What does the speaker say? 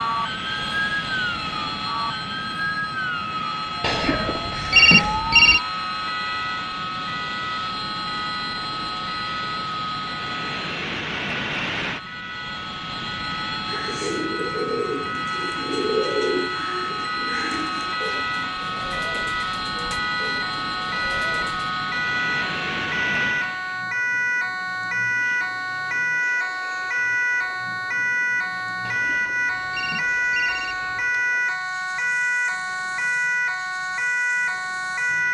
(no speech)